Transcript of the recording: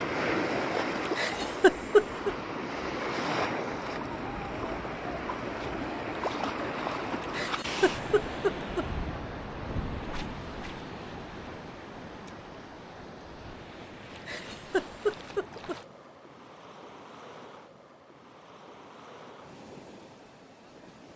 (no speech)